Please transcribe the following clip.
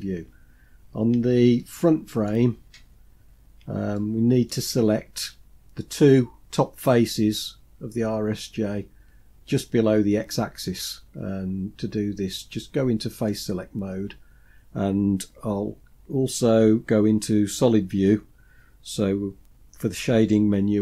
view. On the front frame, we need to select the two top faces of the RSJ just below the X-axis, and to do this just go into face select mode, and I'll also go into solid view. So for the shading menu